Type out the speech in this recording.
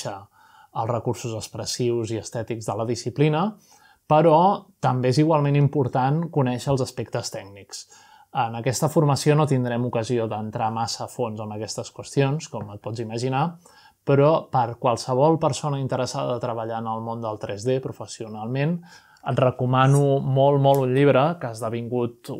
els recursos expressius i estètics de la disciplina, però també és igualment important conèixer els aspectes tècnics. En aquesta formació no tindrem ocasió d'entrar massa a fons en aquestes qüestions, com et pots imaginar, però per qualsevol persona interessada a treballar en el món del 3D professionalment, et recomano molt un llibre que ha esdevingut